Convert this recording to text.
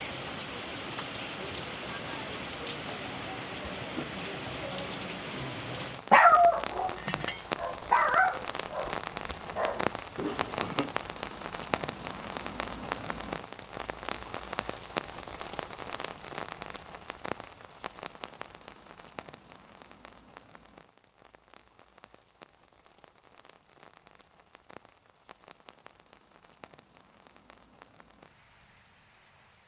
(no speech)